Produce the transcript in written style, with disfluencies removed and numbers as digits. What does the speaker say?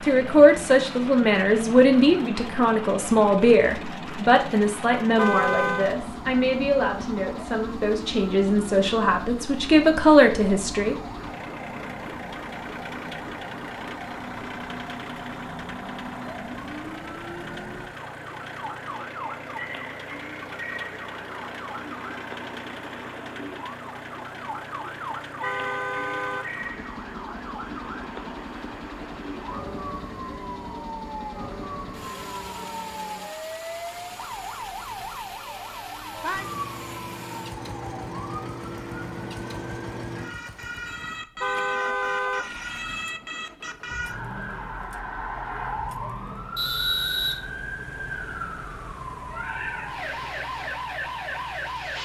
To record such little manners would indeed be to chronicle small beer, but in a slight memoir like this, I may be allowed to note some of those changes in social habits which give a color to history.